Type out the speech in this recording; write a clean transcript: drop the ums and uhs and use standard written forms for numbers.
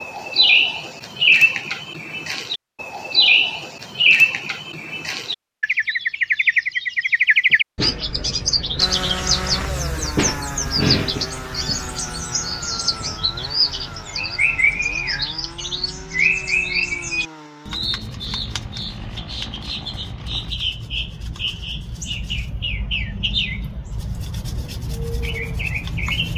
(no speech)